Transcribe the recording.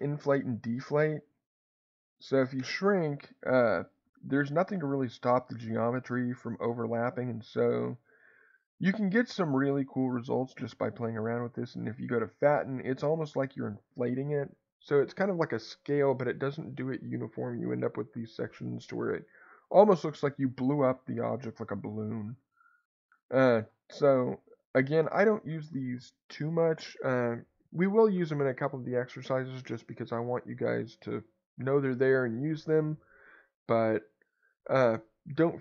inflate and deflate. So if you shrink, there's nothing to really stop the geometry from overlapping, and so you can get some really cool results just by playing around with this. And if you go to fatten, it's almost like you're inflating it. So it's kind of like a scale, but it doesn't do it uniform. You end up with these sections to where it almost looks like you blew up the object like a balloon. So again, I don't use these too much. We will use them in a couple of the exercises just because I want you guys to know they're there and use them. But don't